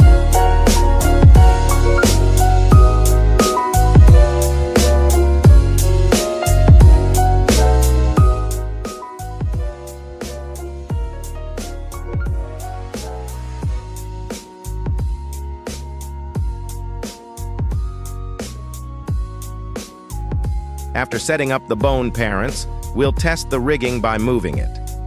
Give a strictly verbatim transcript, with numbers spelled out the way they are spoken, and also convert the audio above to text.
After setting up the bone parents, we'll test the rigging by moving it.